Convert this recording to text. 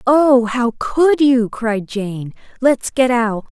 "Oh, how could you?" cried Jane. "Let's get out."